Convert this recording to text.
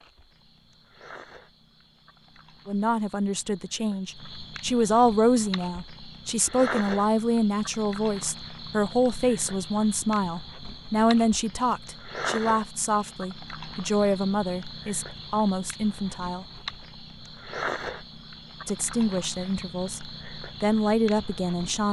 Would not have understood the change. She was all rosy now. She spoke in a lively and natural voice. Her whole face was one smile. Now and then she talked. She laughed softly. The joy of a mother is almost infantile. It extinguished at intervals, then lighted up again and shone